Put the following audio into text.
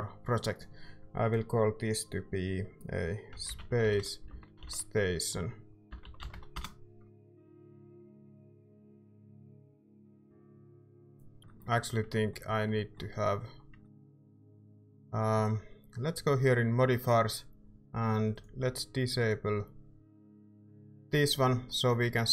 project. I will call this to be a space station. I actually think I need to have let's go here in modifiers and let's disable this one so we can